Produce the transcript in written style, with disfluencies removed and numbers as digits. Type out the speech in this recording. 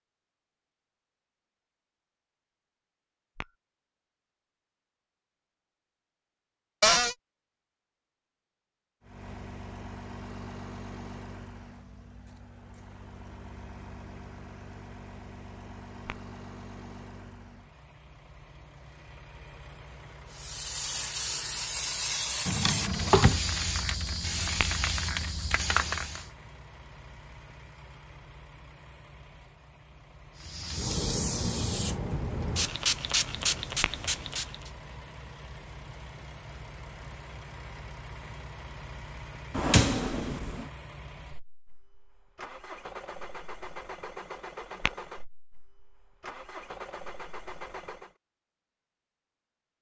(no speech)